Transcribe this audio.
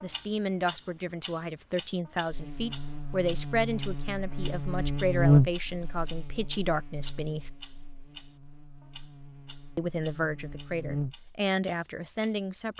The steam and dust were driven to a height of 13,000 feet, where they spread into a canopy of much greater elevation, causing pitchy darkness beneath within the verge of the crater. And after ascending separately